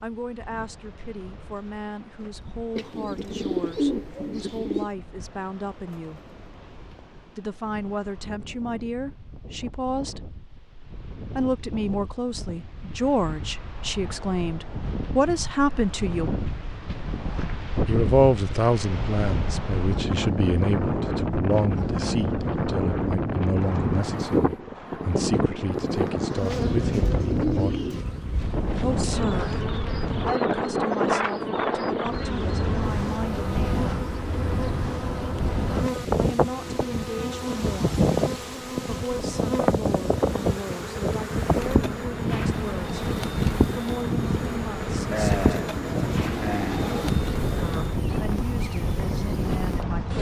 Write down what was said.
I'm going to ask your pity for a man whose whole heart is yours, whose whole life is bound up in you. Did the fine weather tempt you, my dear? She paused, and looked at me more closely. George, she exclaimed, what has happened to you? He revolved 1,000 plans by which he should be enabled to prolong the deceit until it might be no longer necessary, and secretly to take his daughter with him to the body. Oh, sir, I've accustomed myself to look up to you as a high-minded man. I am not to be engaged for more. The voice of the Lord arose, so that I could barely hear the next words. For more than 3 months, he said to me, and used it as any man in my place.